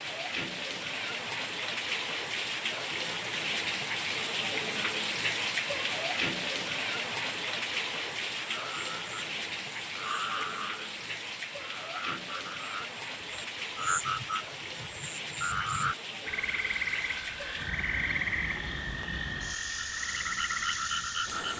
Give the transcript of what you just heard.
(no speech)